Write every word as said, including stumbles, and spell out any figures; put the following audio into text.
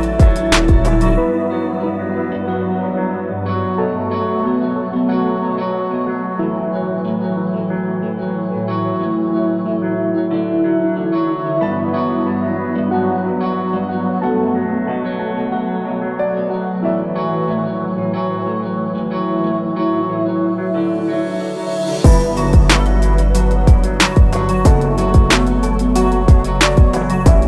(no speech)